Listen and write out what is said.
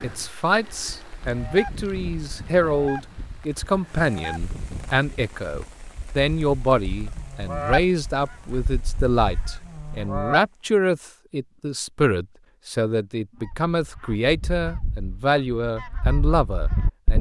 Its fights and victories herald its companion and echo. Then your body, and raised up with its delight, enraptureth it the spirit, so that it becometh creator and valuer and lover